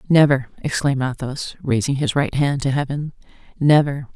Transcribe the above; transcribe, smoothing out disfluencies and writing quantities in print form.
"Never," exclaimed Athos, raising his right hand to heaven. "Never.